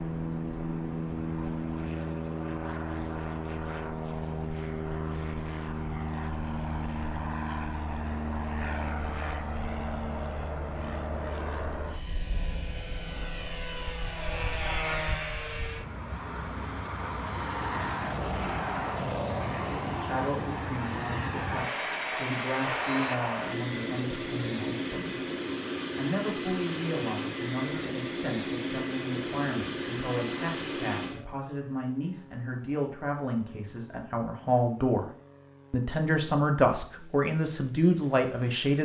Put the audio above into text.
Travel experience will grasp me when becoming a single-minded person. I never fully realized the numbness and expense of juggling requirements until a taxi cab deposited my niece and her deal traveling cases at our hall door. In the tender summer dusk, or in the subdued light of a shaded